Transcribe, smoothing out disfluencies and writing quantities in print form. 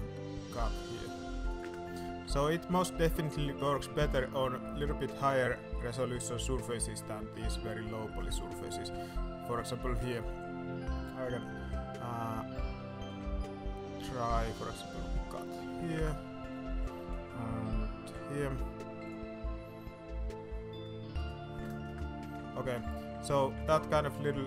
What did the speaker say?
cup here. So it most definitely works better on a little bit higher resolution surfaces than these very low poly surfaces. For example here, I can try, for example, cut here and here. Okay, so that kind of little